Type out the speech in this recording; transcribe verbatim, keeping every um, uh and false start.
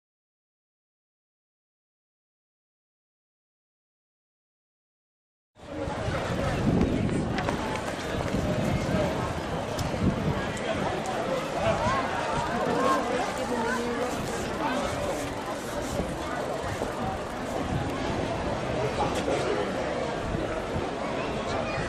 (no speech)